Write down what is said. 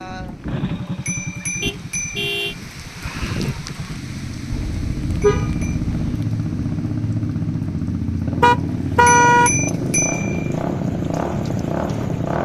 (no speech)